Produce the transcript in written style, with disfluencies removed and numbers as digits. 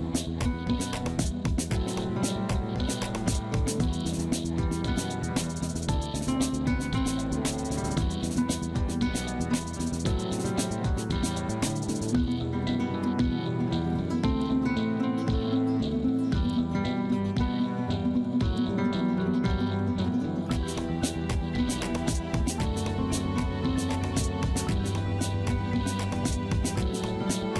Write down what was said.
(no speech)